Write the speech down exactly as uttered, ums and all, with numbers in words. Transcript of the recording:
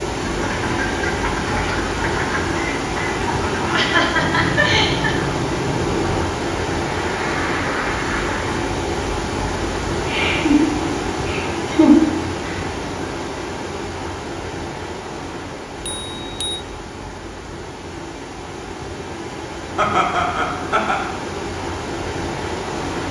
Ha ha ha ha ha!